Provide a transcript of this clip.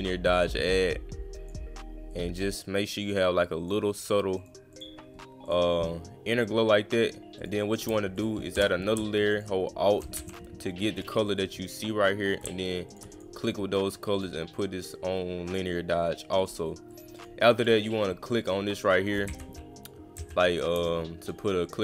near Dodge ad, and just make sure you have like a little subtle inner glow like that. And then what you want to do is add another layer, hold Alt to get the color that you see right here, and then click with those colors and put this on linear dodge also. After that, you want to click on this right here, like to put a clip